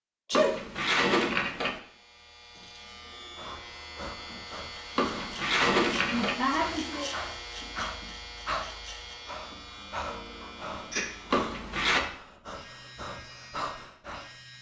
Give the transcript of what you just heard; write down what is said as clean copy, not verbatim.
(no speech)